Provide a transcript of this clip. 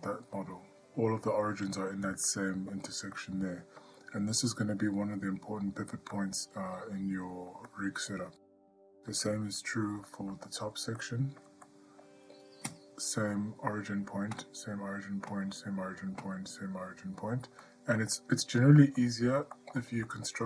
model. All of the origins are in that same intersection there. And this is going to be one of the important pivot points in your rig setup. The same is true for the top section. Same origin point, same origin point, same origin point, same origin point. And it's generally easier if you construct